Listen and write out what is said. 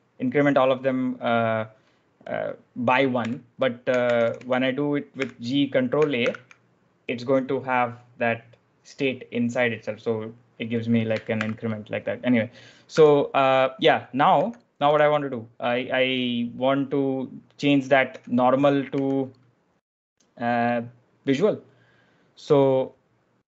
increment all of them by 1. But when I do it with G control A, it's going to have that state inside itself. So it gives me like an increment like that. Anyway, so yeah, now what I want to do, I want to change that normal to visual. So